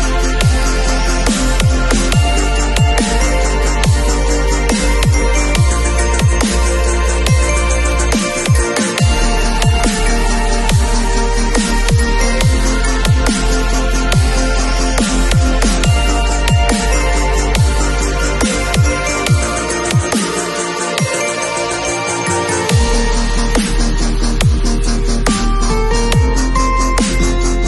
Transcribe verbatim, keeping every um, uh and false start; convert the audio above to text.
(no speech)